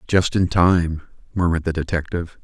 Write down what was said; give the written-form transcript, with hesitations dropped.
"Just in time," murmured the detective.